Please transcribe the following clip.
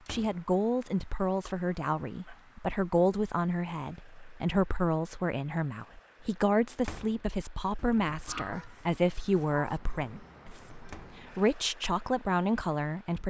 She had gold and pearls for her dowry, but her gold was on her head, and her pearls were in her mouth. He guards the sleep of his pauper master as if he were a prince. Rich chocolate brown in color and